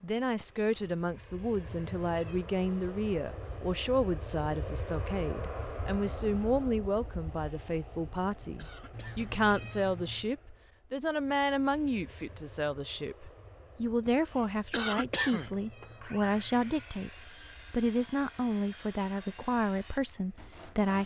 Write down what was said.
Then I skirted amongst the woods until I had regained the rear, or shoreward side of the stockade, and was soon warmly welcomed by the faithful party. "You can't sail the ship? There's not a man among you fit to sail the ship." "You will therefore have to write chiefly what I shall dictate, but it is not only for that I require a person that I